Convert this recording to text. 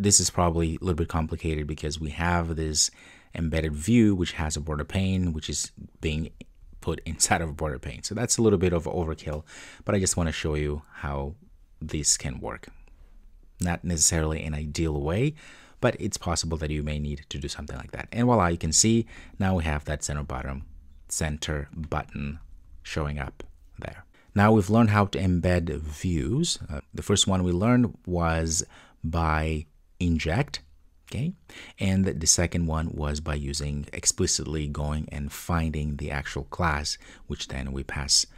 This is probably a little bit complicated because we have this embedded view which has a border pane which is being put inside of a border pane. So that's a little bit of overkill, but I just want to show you how this can work. Not necessarily an ideal way, but it's possible that you may need to do something like that. And voila, you can see now we have that center button showing up there. Now we've learned how to embed views. The first one we learned was by inject, okay? And the second one was by using explicitly going and finding the actual class, which then we pass